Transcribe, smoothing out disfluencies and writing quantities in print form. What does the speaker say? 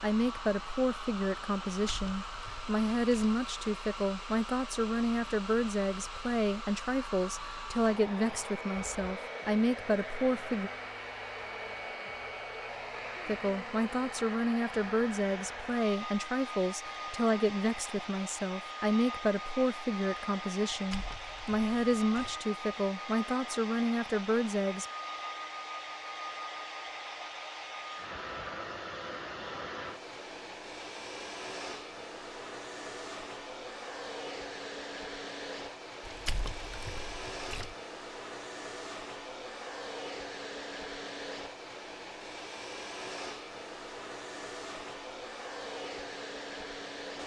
I make but a poor figure at composition. My head is much too fickle. My thoughts are running after birds' eggs, play, and trifles, till I get vexed with myself. I make but a poor figure. Fickle. My thoughts are running after birds' eggs, play, and trifles, till I get vexed with myself. I make but a poor figure at composition. My head is much too fickle. My thoughts are running after birds' eggs.